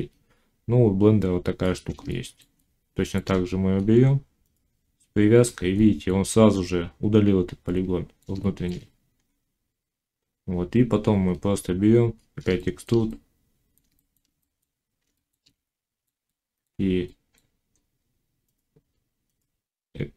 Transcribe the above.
Ну, у блендера вот такая штука есть. Точно так же мы его берем с привязкой. Видите, он сразу же удалил этот полигон внутренний. Вот, и потом мы просто берем опять экструд. И